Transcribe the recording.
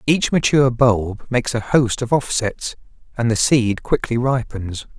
Each mature bulb makes a host of offsets, and the seed quickly ripens.